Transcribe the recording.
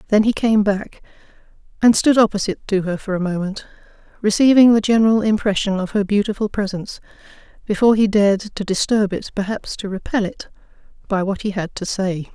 Then he came back, and stood opposite to her for a moment, receiving the general impression of her beautiful presence, before he dared to disturb it, perhaps to repel it, by what he had to say.